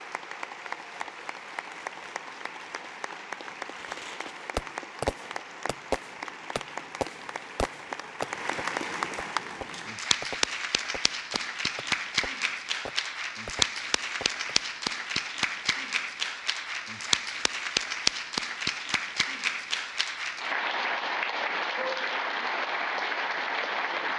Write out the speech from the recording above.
(no speech)